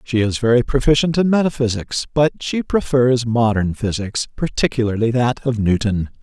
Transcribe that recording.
She is very proficient in metaphysics, but she prefers modern physics, particularly that of Newton.